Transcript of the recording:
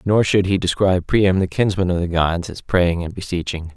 nor should he describe Priam, the kinsman of the gods, as praying and beseeching.